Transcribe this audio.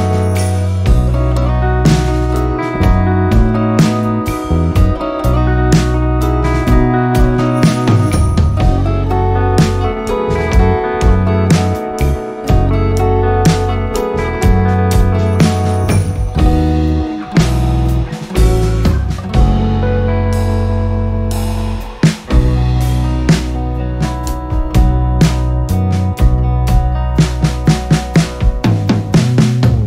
(no speech)